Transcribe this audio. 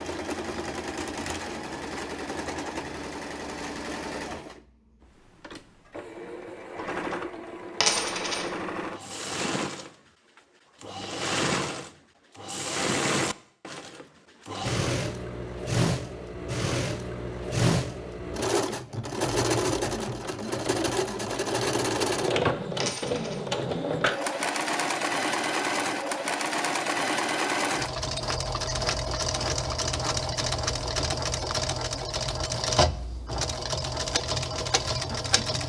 (no speech)